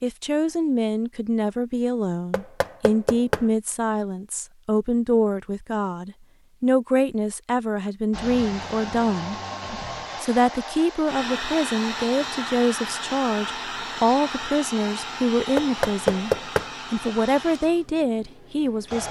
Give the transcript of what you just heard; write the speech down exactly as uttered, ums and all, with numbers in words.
If chosen men could never be alone, in deep mid-silence, open-doored with God, no greatness ever had been dreamed or done, so that the keeper of the prison gave to Joseph's charge all the prisoners who were in the prison, and for whatever they did, he was responsible.